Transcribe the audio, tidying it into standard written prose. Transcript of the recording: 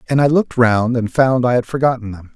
and I looked round and found I had forgotten them.